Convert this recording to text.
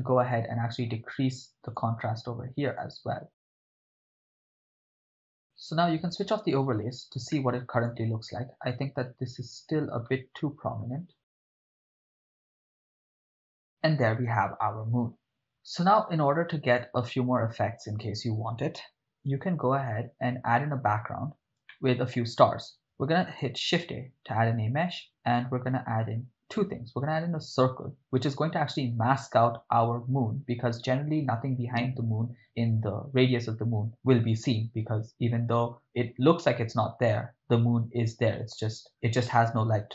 go ahead and actually decrease the contrast over here as well. So now you can switch off the overlays to see what it currently looks like. I think that this is still a bit too prominent. And there we have our moon. So now in order to get a few more effects in case you want it, you can go ahead and add in a background with a few stars. We're going to hit Shift-A to add in a mesh, and we're going to add in two things. We're going to add in a circle, which is going to actually mask out our moon, because generally nothing behind the moon in the radius of the moon will be seen, because even though it looks like it's not there, the moon is there. It just has no light